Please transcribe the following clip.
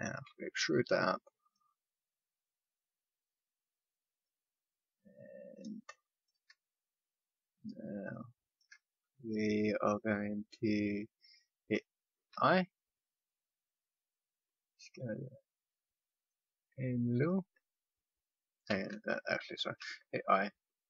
And if we extrude that, and now we are going to hit I. Let's go in loop, and actually, sorry, hit I.